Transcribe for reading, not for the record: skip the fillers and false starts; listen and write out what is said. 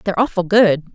They're awful good.